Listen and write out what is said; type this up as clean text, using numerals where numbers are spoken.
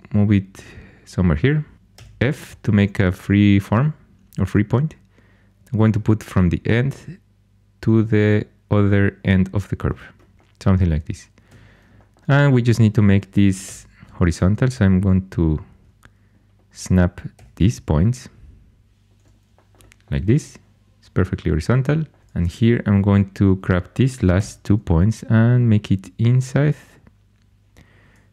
move it somewhere here. F to make a free form or free point. I'm going to put from the end to the other end of the curve, something like this. And we just need to make this horizontal. So I'm going to snap these points like this. It's perfectly horizontal. And here I'm going to grab these last 2 points and make it inside